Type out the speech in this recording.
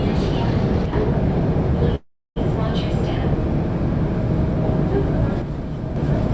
(no speech)